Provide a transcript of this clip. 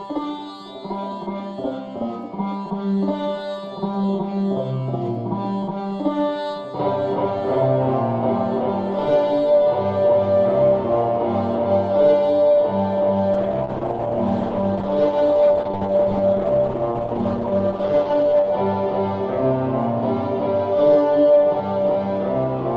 (no speech)